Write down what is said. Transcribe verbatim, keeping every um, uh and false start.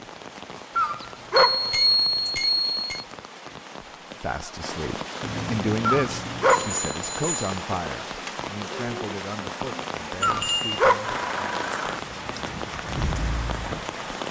Fast asleep. In doing this, he set his coat on fire, and he trampled it underfoot, the bear sleeping.